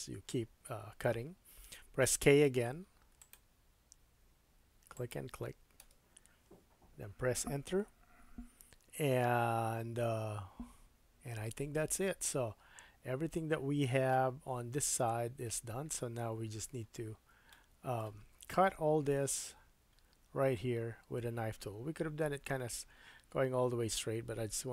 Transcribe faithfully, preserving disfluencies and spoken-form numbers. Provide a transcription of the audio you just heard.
you keep uh, cutting. Press K again, click and click, then press enter, and uh, and I think that's it. So everything that we have on this side is done. So now we just need to um, cut all this right here with a knife tool. We could have done it kind of going all the way straight, but I just want